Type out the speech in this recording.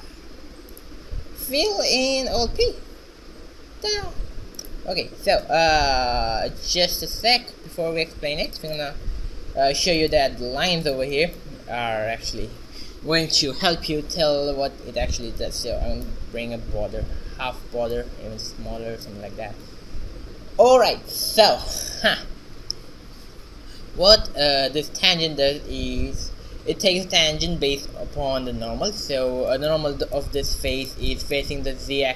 Fill in Alt P. Ta. Okay, so just a sec before we explain it. I'm gonna show you that the lines over here are actually going to help you tell what it actually does. So I'm gonna bring a border, half border, even smaller, something like that. Alright, so what this tangent does is it takes a tangent based upon the normal. So the normal of this face is facing the z-axis